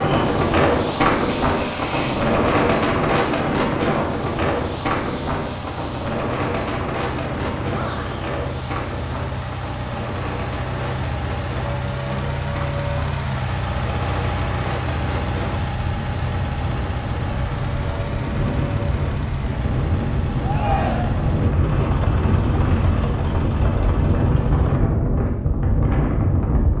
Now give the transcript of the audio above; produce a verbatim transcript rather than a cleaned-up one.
(no speech)